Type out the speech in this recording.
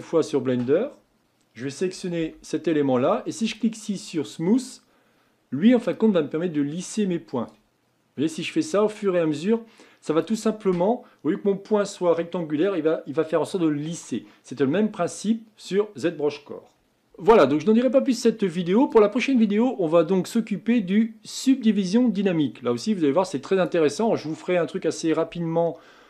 fois sur Blender. Je vais sélectionner cet élément-là. Et si je clique ici sur Smooth, lui, en fin de compte, va me permettre de lisser mes points. Vous voyez, si je fais ça au fur et à mesure, ça va tout simplement, au lieu que mon point soit rectangulaire, il va faire en sorte de le lisser. C'était le même principe sur ZBrush Core. Voilà, donc je n'en dirai pas plus cette vidéo. Pour la prochaine vidéo, on va donc s'occuper du subdivision dynamique. Là aussi, vous allez voir, c'est très intéressant. Je vous ferai un truc assez rapidement